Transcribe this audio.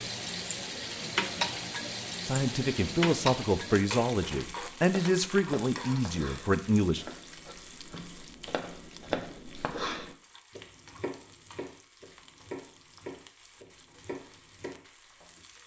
scientific and philosophical phraseology, and it is frequently easier for an English